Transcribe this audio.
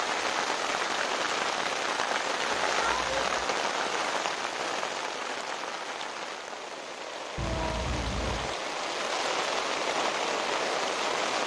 (no speech)